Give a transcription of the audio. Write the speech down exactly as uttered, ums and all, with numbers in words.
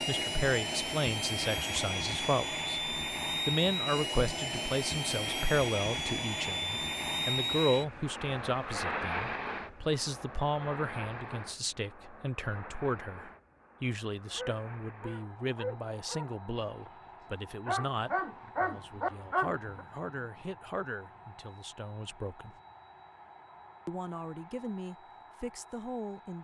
Mister Perry explains this exercise as follows. The men are requested to place themselves parallel to each other, and the girl, who stands opposite them, places the palm of her hand against the stick and turned toward her. Usually the stone would be riven by a single blow, but if it was not, girls would yell, "Harder, harder, hit harder," until the stone was broken. The one already given me fixed the hole in